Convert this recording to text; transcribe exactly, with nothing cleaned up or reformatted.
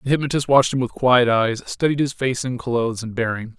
The hypnotist watched him with quiet eyes, studied his face and clothes and bearing.